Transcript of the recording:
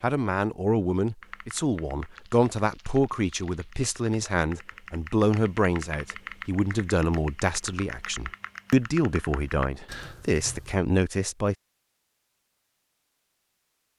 Had a man or a woman, it's all one, gone to that poor creature with a pistol in his hand and blown her brains out, he wouldn't have done a more dastardly action. Good deal before he died. This the Count noticed by